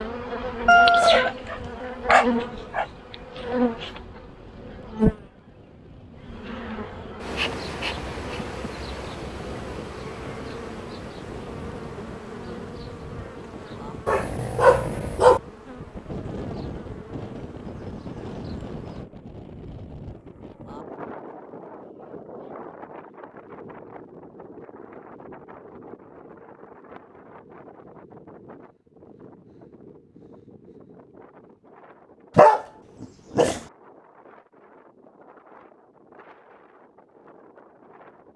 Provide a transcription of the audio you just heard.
(no speech)